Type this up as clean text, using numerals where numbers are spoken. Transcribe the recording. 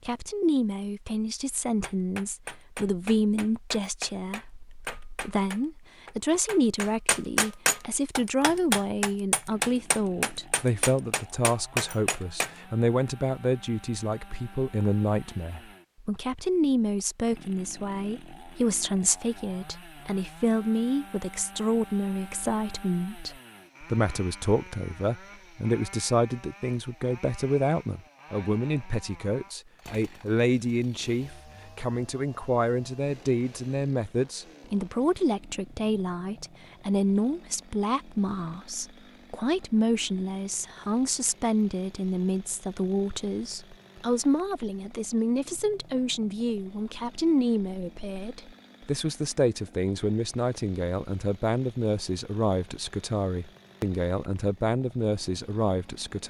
Captain Nemo finished his sentence with a vehement gesture. Then, addressing me directly, as if to drive away an ugly thought, they felt that the task was hopeless, and they went about their duties like people in a nightmare. When Captain Nemo spoke in this way, he was transfigured, and he filled me with extraordinary excitement. The matter was talked over, and it was decided that things would go better without them. A woman in petticoats, a lady-in-chief, coming to inquire into their deeds and their methods. In the broad electric daylight, an enormous black mass, quite motionless, hung suspended in the midst of the waters. I was marvelling at this magnificent ocean view when Captain Nemo appeared. This was the state of things when Miss Nightingale and her band of nurses arrived at Scutari.